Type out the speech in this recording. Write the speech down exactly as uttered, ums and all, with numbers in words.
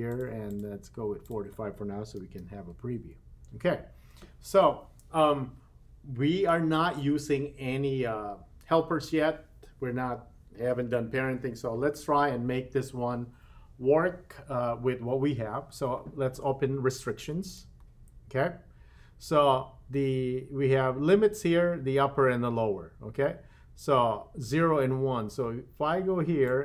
here, and let's go with forty-five for now so we can have a preview. Okay, so um, we are not using any uh, helpers yet. We're not, haven't done parenting, so let's try and make this one work uh, with what we have. So let's open restrictions. Okay, so the we have limits here, the upper and the lower. Okay, so zero and one. So if I go here